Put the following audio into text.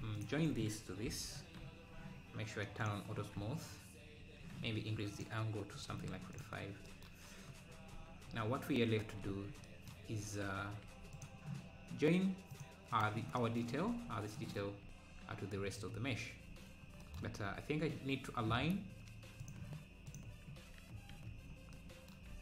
join this to this. Make sure I turn on auto smooth. Maybe increase the angle to something like 45. Now what we are left to do is join our detail, this detail to the rest of the mesh. But I think I need to align